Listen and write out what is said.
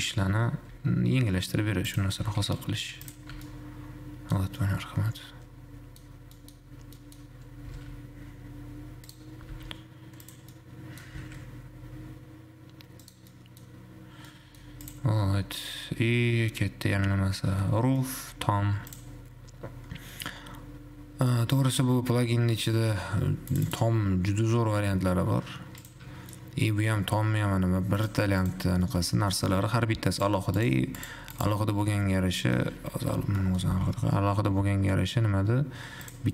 ishlarni yengillashtirib beradi, shu narsani hosil qilish. Alloh rahmat. Evet, iyi ketdi yanılmasa. Roof Tom. To'g'risi bu pluginning ichida Tom juda zo'r variantlari bor. Bu ham Tommi ham nima bir talyamda anaqasi narsalari har bittasi alohida, alohida bo'lganga yarasha, alohida bo'lganga yarasha nimada